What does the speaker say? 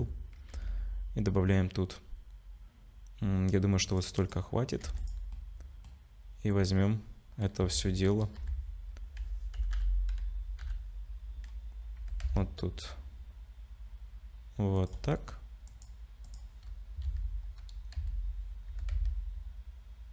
И добавляем тут. Я думаю, что вот столько хватит. И возьмем это все дело. Вот тут. Вот так.